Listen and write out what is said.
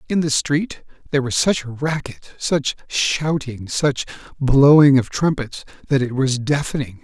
In the street, there was such a racket, such shouting, such blowing of trumpets, that it was deafening.